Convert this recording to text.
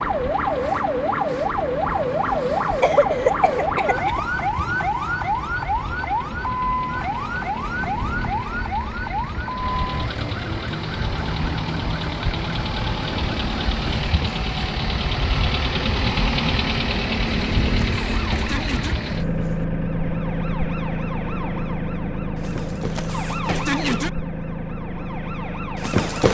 (no speech)